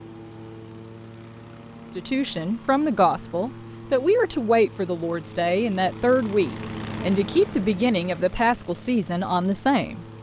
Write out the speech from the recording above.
Substitution from the Gospel that we are to wait for the Lord's Day in that third week, and to keep the beginning of the Paschal season on the same.